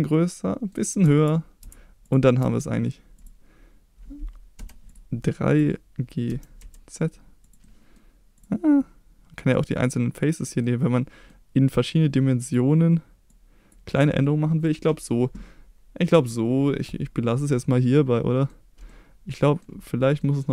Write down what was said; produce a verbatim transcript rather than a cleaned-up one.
größer, ein bisschen höher. Und dann haben wir es eigentlich. drei G Z. Ah, man kann ja auch die einzelnen Faces hier nehmen, wenn man in verschiedene Dimensionen kleine Änderungen machen will. Ich glaube so. Ich glaube so. Ich, ich belasse es jetzt mal hierbei, oder? Ich glaube, vielleicht muss es noch